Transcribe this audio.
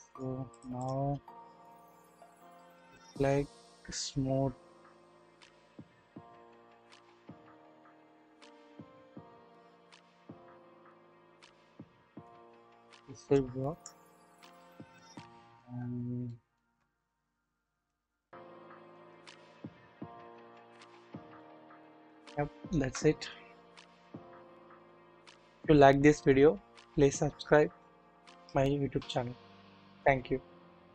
So now it's like smooth. This block and yep, that's it. If you like this video, please subscribe my YouTube channel. Thank you.